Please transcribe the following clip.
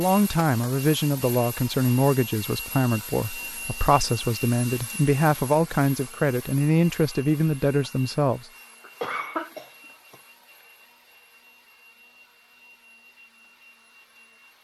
For a long time, a revision of the law concerning mortgages was clamored for. A process was demanded, in behalf of all kinds of credit and in the interest of even the debtors themselves.